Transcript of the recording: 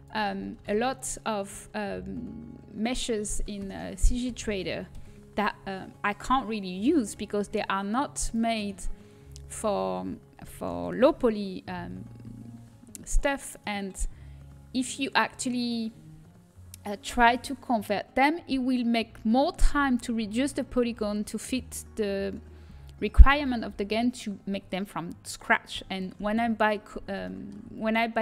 a lot of meshes in CGTrader that I can't really use because they are not made for low poly stuff, and if you actually try to convert them, it will make more time to reduce the polygon to fit the requirement of the game to make them from scratch. And when I buy